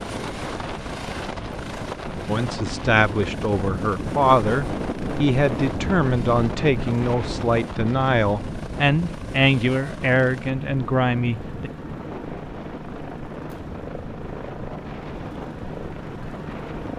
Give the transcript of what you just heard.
Once established over her father, he had determined on taking no slight denial, and angular, arrogant, and grimy,